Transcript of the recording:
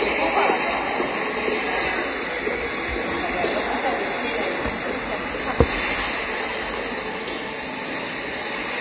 (no speech)